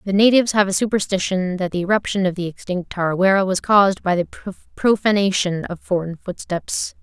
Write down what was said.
The natives have a superstition that the eruption of the extinct Tarawera was caused by the profanation of foreign footsteps.